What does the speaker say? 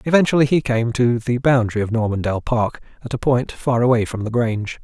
Eventually he came to the boundary of Normandale Park, at a point far away from the Grange.